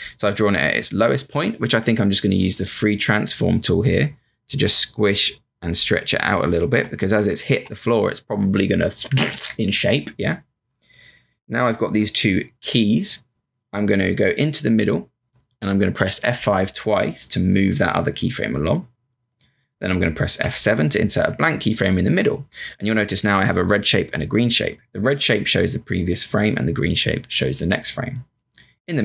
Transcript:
So I've drawn it at its lowest point, which I think I'm just going to use the free transform tool here to just squish and stretch it out a little bit, because as it's hit the floor, it's probably going to in shape. Yeah. Now I've got these two keys. I'm going to go into the middle and I'm going to press F5 twice to move that other keyframe along. Then I'm going to press F7 to insert a blank keyframe in the middle. And you'll notice now I have a red shape and a green shape. The red shape shows the previous frame and the green shape shows the next frame.